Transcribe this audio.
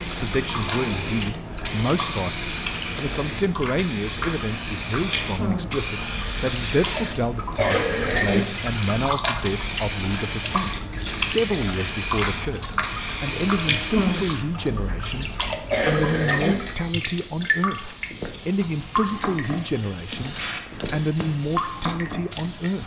predictions were indeed, for the most part, but the contemporaneous evidence is very strong and explicit that he did foretell the time, place and manner of the death of Louis XV several years before it occurred, and ending in physical regeneration and an immortality on earth.